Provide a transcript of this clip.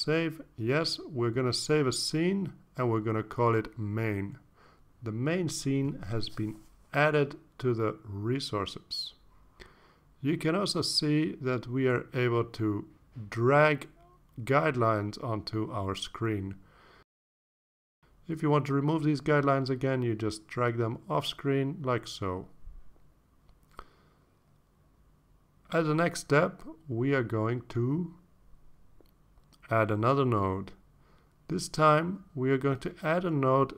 Save, yes, we're going to save a scene and we're going to call it main. The main scene has been added to the resources. You can also see that we are able to drag guidelines onto our screen. If you want to remove these guidelines again, you just drag them off screen like so. As a next step, we are going to add another node. This time we are going to add a node